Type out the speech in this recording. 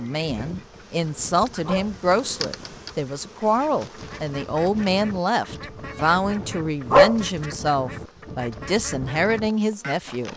man insulted him grossly. There was a quarrel, and the old man left, vowing to revenge himself by disinheriting his nephew.